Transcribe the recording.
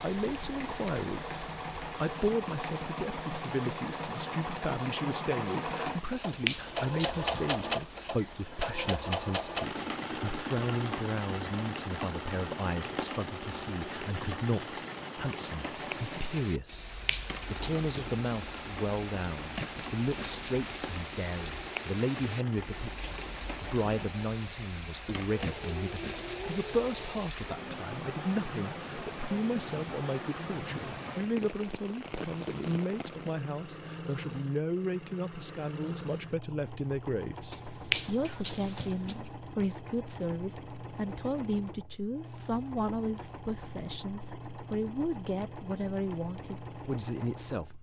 I made some inquiries. I bored myself to death with civilities to the stupid family she was staying with, and presently I made her stay with me. Spoke with passionate intensity, her frowning brows meeting above a pair of eyes that struggled to see and could not. Handsome, imperious. The corners of the mouth well down, the look straight and daring. The Lady Henry of the picture, a bride of 19, was already formidable. For the first half of that time I did nothing but prove myself on my good fortune. Julie Le Breton becomes an inmate of my house. There shall be no raking up of scandals, much better left in their graves. He also thanked him for his good service and told him to choose some one of his possessions, where he would get whatever he wanted. What is it in itself?